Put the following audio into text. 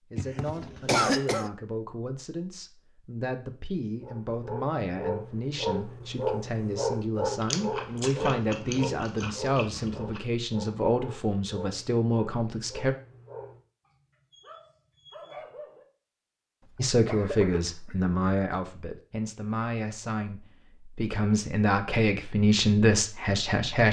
Is it not another remarkable coincidence that the P in both Maya and Phoenician should contain the singular sign? And we find that these are themselves simplifications of older forms of a still more complex circular figures in the Maya alphabet. Hence the Maya sign becomes in the archaic Phoenician this ###.